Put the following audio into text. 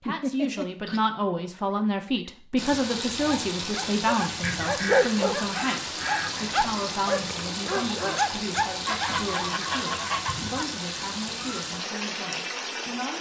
Cats usually, but not always, fall on their feet because of the facility with which they balance themselves when springing from a height. This power of balancing is an indicator produced by the flexibility of the heels, both of which have no heels and fully join.